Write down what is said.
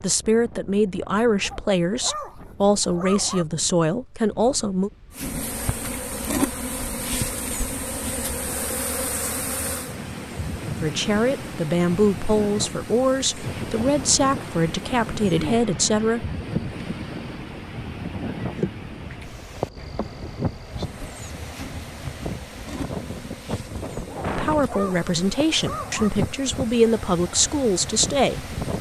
The spirit that made the Irish players, also racy of the soil, can also move. For a chariot, the bamboo poles for oars, the red sack for a decapitated head, etc. Powerful representation. Pictures will be in the public schools to stay.